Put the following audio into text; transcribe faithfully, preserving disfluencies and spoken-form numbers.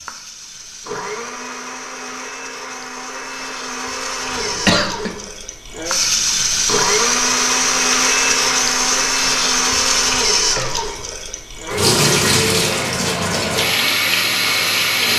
(no speech)